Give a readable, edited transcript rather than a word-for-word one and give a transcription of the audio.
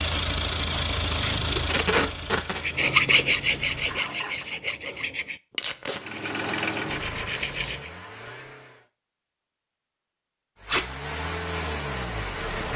(no speech)